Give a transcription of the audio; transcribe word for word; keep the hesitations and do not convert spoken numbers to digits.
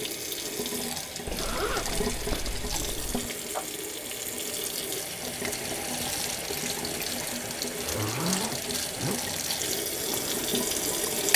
(no speech)